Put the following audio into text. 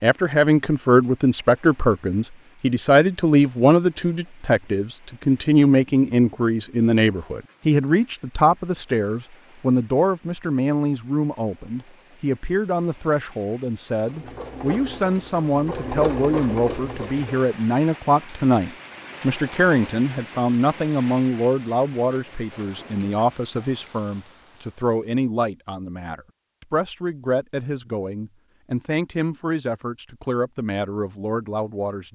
After having conferred with Inspector Perkins, he decided to leave one of the two detectives to continue making inquiries in the neighborhood. He had reached the top of the stairs when the door of Mr. Manley's room opened. He appeared on the threshold and said, "Will you send someone to tell William Roper to be here at 9 o'clock tonight?" Mr. Carrington had found nothing among Lord Loudwater's papers in the office of his firm to throw any light on the matter. He expressed regret at his going, and thanked him for his efforts to clear up the matter of Lord Loudwater's